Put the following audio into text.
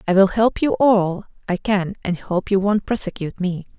I will help you all I can and hope you won't prosecute me.